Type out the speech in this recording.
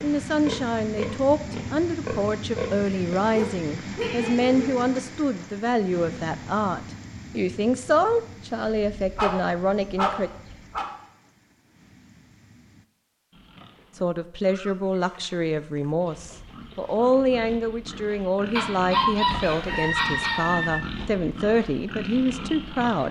In the sunshine, they talked under the porch of early rising, as men who understood the value of that art. You think so? Charlie affected an ironic sort of pleasurable luxury of remorse for all the anger which during all his life he had felt against his father. 7:30, but he was too proud.